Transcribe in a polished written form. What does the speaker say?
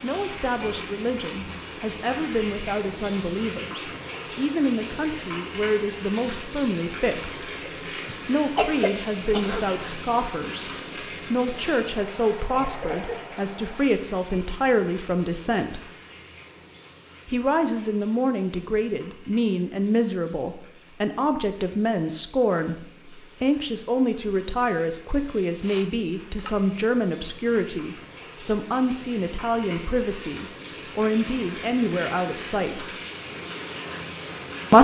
No established religion has ever been without its unbelievers, even in the country where it is the most firmly fixed. No creed has been without scoffers. No church has so prospered as to free itself entirely from dissent. He rises in the morning degraded, mean, and miserable, an object of men's scorn, anxious only to retire as quickly as may be to some German obscurity, some unseen Italian privacy, or indeed anywhere out of sight.